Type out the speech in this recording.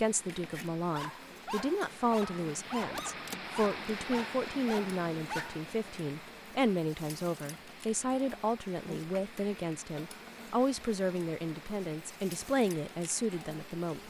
against the Duke of Milan, they did not fall into Louis's hands, for between 1499 and 1515, and many times over, they sided alternately with and against him, always preserving their independence and displaying it as suited them at the moment.